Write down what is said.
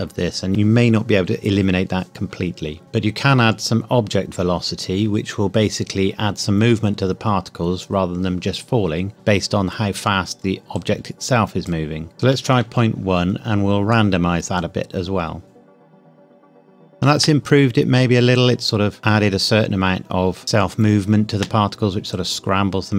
of this, and you may not be able to eliminate that completely. But you can add some object velocity, which will basically add some movement to the particles rather than them just falling based on how fast the object itself is moving. So let's try 0.1 and we'll randomize that a bit as well. And that's improved it maybe a little. It's sort of added a certain amount of self-movement to the particles, which sort of scrambles them